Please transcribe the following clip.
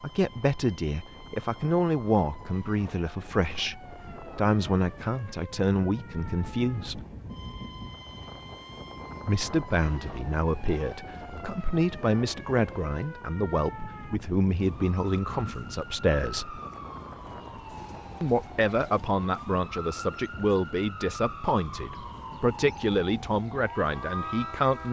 I get better, dear, if I can only walk and breathe a little fresh. Times when I can't, I turn weak and confused." Mr. Bounderby now appeared, accompanied by Mr. Gradgrind and the whelp, with whom he had been holding conference upstairs. "Whatever upon that branch of the subject will be disappointed, particularly Tom Gradgrind, and he can't